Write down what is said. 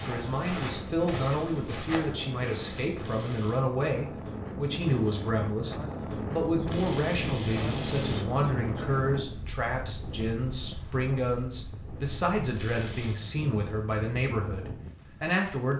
for his mind was filled not only with the fear that she might escape from him and run away, which he knew was groundless, but with more rational visions such as wandering curs, traps, gins, spring guns, besides a dread of being seen with her by the neighborhood, and afterward